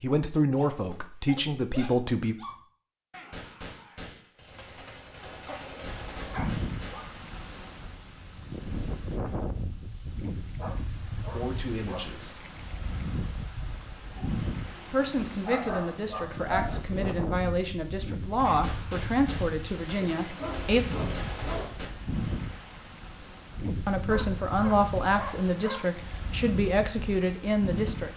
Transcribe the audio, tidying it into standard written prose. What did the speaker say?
He went through Norfolk, teaching the people to be... or to images. Persons convicted in the district for acts committed in violation of district law were transported to Virginia on a person for unlawful acts in the district should be executed in the district.